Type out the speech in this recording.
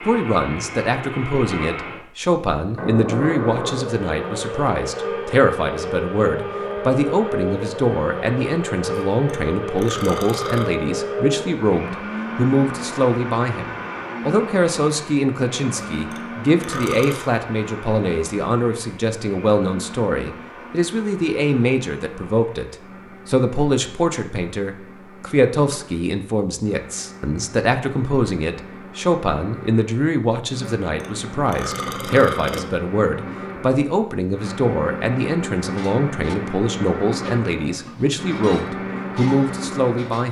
Story runs that after composing it, Chopin, in the dreary watches of the night, was surprised, terrified is a better word, by the opening of his door and the entrance of a long train of Polish nobles and ladies, richly robed, who moved slowly by him. Although Karasowski and Klaczynski give to the A-flat major Polonaise the honor of suggesting a well-known story, it is really the A major that provoked it. So the Polish portrait painter Kwiatowski informs Niecks that after composing it, Chopin, in the dreary watches of the night, was surprised, terrified is a better word, by the opening of his door and the entrance of a long train of Polish nobles and ladies, richly robed, who moved slowly by him.